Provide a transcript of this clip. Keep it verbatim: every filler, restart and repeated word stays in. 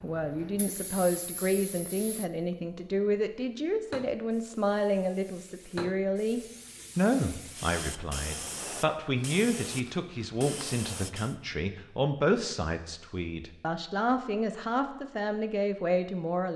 Well, you didn't suppose degrees and things had anything to do with it, did you? Said Edwin, smiling a little superiorly. No, I replied, but we knew that he took his walks into the country on both sides Tweed. Blushed, laughing, as half the family gave way to more or